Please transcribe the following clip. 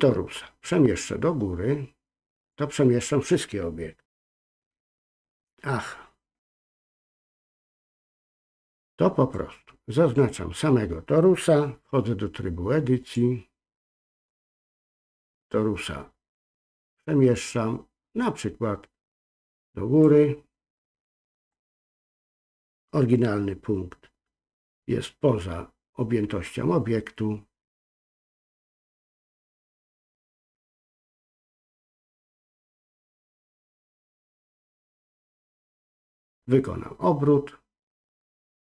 torusa przemieszczę do góry, to przemieszczam wszystkie obiekty. Aha. To po prostu zaznaczam samego torusa, wchodzę do trybu edycji, torusa przemieszczam na przykład do góry. Oryginalny punkt jest poza objętością obiektu. Wykonam obrót.